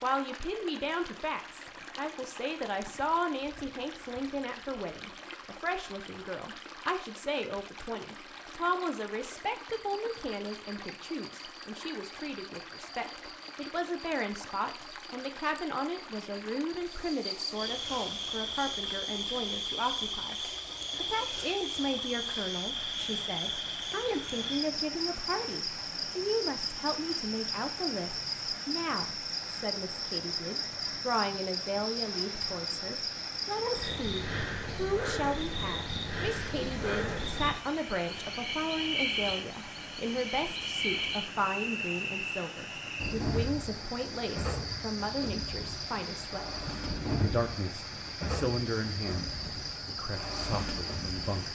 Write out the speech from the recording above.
While you pin me down to facts, I will say that I saw Nancy Hanks Lincoln at her wedding, a fresh-looking girl, I should say over 20. Tom was a respectable mechanic and could choose, and she was treated with respect. It was a barren spot, and the cabin on it was a rude and primitive sort of home for a carpenter and joiner to occupy. "The fact is, my dear Colonel," she said, "I am thinking of giving a party, and you must help me to make out the lists. Now," said Miss Katydid, drawing an azalea leaf towards her, "let us see. Whom shall we have?" Miss Katydid sat on the branch of a flowering azalea, in her best suit of fine green and silver, with wings of point lace from Mother Nature's finest thread. In the darkness, cylinder in hand, I crept softly from the bunk